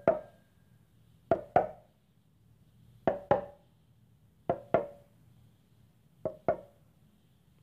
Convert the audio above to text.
(no speech)